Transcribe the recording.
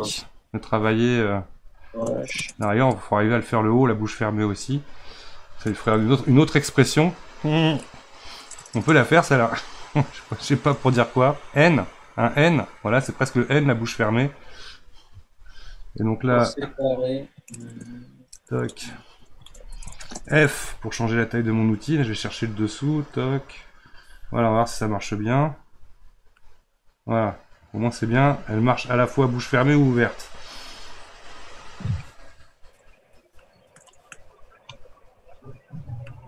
de travailler. Derrière, il faut arriver à le faire le haut, la bouche fermée aussi. Ça lui ferait une autre expression. On peut la faire, celle-là. Je sais pas pour dire quoi. N. Un N. Voilà, c'est presque le N, la bouche fermée. Et donc là... Toc. F pour changer la taille de mon outil. Là, je vais chercher le dessous. Toc. Voilà, on va voir si ça marche bien. Voilà. Au moins, c'est bien. Elle marche à la fois bouche fermée ou ouverte.